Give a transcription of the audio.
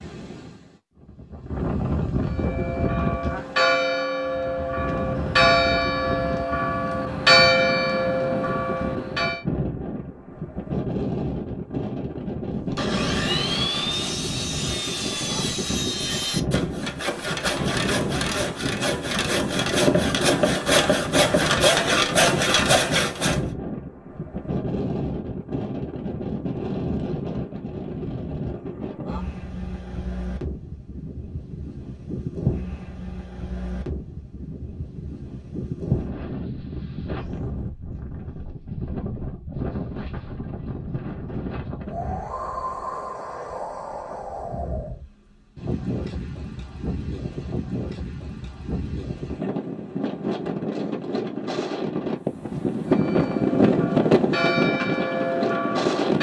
(no speech)